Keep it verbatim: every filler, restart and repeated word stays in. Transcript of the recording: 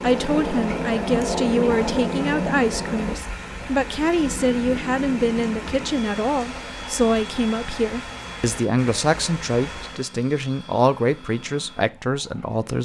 I told him I guessed you were taking out the ice creams, but Caddy said you hadn't been in the kitchen at all, so I came up here. Is the Anglo-Saxon trait distinguishing all great preachers, actors, and authors